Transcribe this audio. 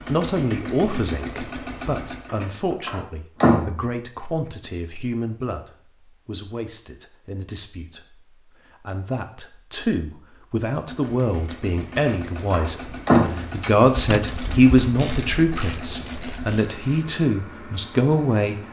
Not only author's ink, but, unfortunately, a great quantity of human blood was wasted in the dispute, and that, too, without the world being any the wiser. The guard said he was not the true prince, and that he too must go away